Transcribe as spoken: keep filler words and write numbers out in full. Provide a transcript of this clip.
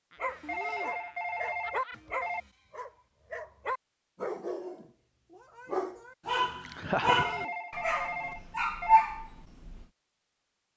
(no speech)